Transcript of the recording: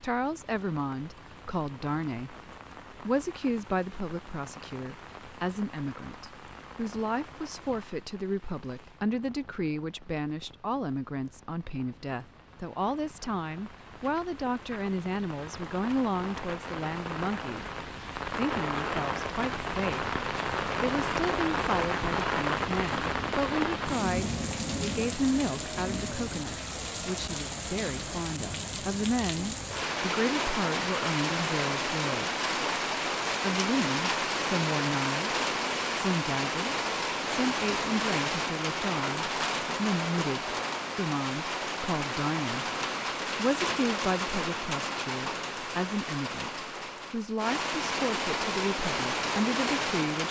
Charles Evrémonde, called Darnay, was accused by the public prosecutor as an emigrant, whose life was forfeit to the Republic under the decree which banished all emigrants on pain of death. Though all this time, while the doctor and his animals were going along towards the land of the monkeys, thinking themselves quite safe, they were still being followed by the king's men. But when he cried, they gave him milk out of the cocoanuts, which he was very fond of. Of the men, the greater part were owned in various ways. Of the women, some wore knives, some daggers, some ate and drank as they looked on. None needed. Evrémonde, called Darnay, was accused by the public prosecutor as an emigrant, whose life was forfeit to the Republic under the decree which